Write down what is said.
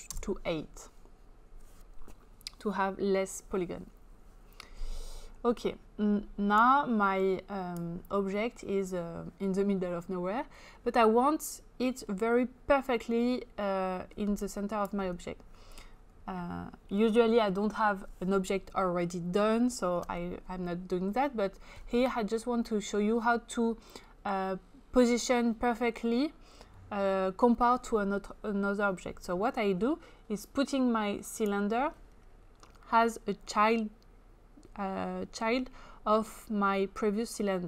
to 8 to have less polygon. Okay, now my object is in the middle of nowhere, but I want it very perfectly in the center of my object. Usually I don't have an object already done, so I'm not doing that, but here I just want to show you how to position perfectly compared to another object. So what I do is putting my cylinder as a child of my previous cylinder.